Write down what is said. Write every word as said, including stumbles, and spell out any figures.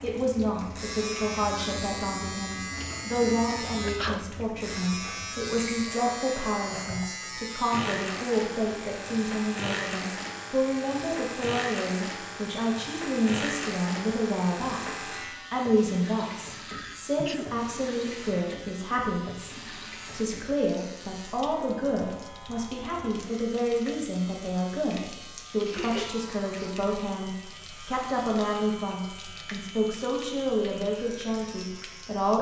It was not the physical hardship that daunted him, though want and weakness tortured him. It was his dreadful powerlessness to conquer the cruel fate that seemed hanging over him. For remember the thorough word which I chiefly insisted on a little while back, and reason thus: since absolute good is happiness, 'tis clear that all the good must be happy for the very reason that they are good. He would clutched his courage with both hands, kept up a manly front, and spoke so cheerily of their good chances that all